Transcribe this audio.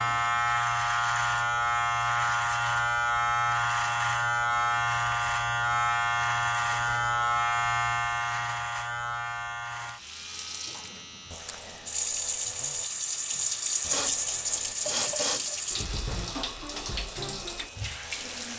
(no speech)